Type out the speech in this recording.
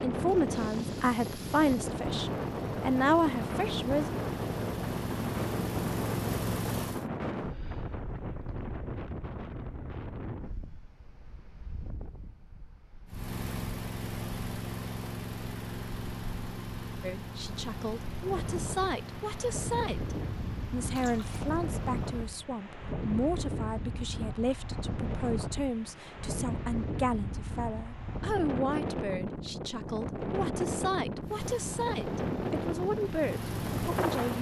In former times I had the finest fish, and now I have fresh risen. She chuckled. What a sight! What a sight! Miss Heron flounced back to her swamp, mortified because she had left to propose terms to so ungallant a fellow. Oh, Whitebird, she chuckled. What a sight! What a sight! It was a wooden bird, a popinjay